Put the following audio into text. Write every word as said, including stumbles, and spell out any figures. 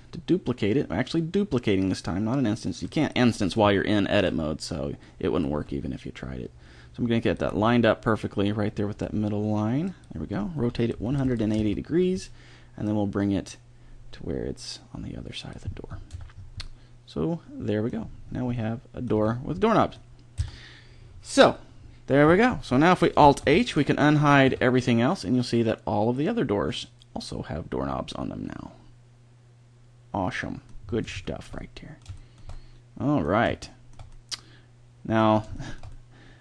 To duplicate it, actually duplicating this time, not an instance. You can't instance while you're in edit mode, so it wouldn't work even if you tried it. So I'm going to get that lined up perfectly right there with that middle line. There we go. Rotate it one hundred eighty degrees, and then we'll bring it to where it's on the other side of the door. So there we go. Now we have a door with doorknobs. So there we go. So now if we Alt H, we can unhide everything else, and you'll see that all of the other doors also have doorknobs on them now. Awesome. Good stuff right there. All right. Now,